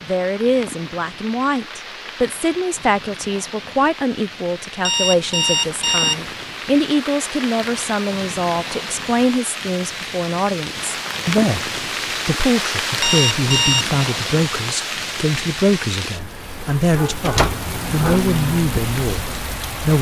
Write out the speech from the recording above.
There it is in black and white. But Sidney's faculties were quite unequal to calculations of this kind, and Eagles could never summon resolve to explain his schemes before an audience. There, the portrait appeared he had been found at the broker's, came to the broker's again, and there it was, for no one knew they more.